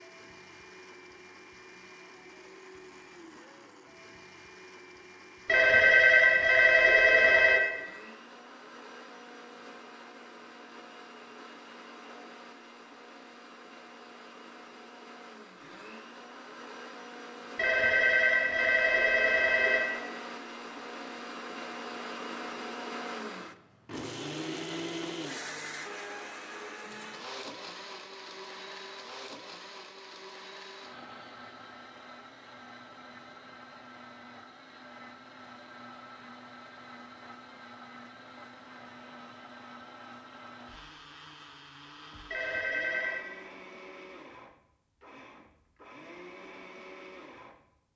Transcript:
(no speech)